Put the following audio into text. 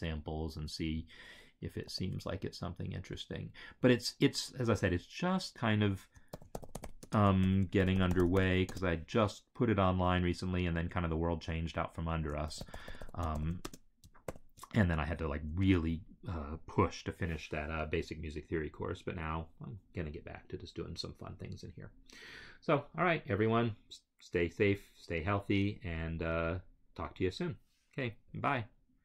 samples and see if it seems like it's something interesting. But it's as I said, it's just kind of getting underway, because I just put it online recently, and then kind of the world changed out from under us, and then I had to like really push to finish that basic music theory course. But now I'm gonna get back to just doing some fun things in here. So all right, everyone, stay safe, stay healthy, and talk to you soon. Okay, bye.